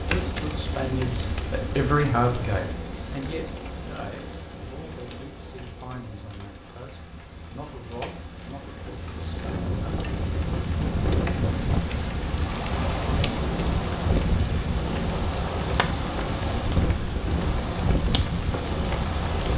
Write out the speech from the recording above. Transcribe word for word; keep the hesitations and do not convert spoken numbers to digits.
This put Spaniards at every harbour gate, and yet today, with all the deep sea findings on that coast, not a rock, not a foot of stone.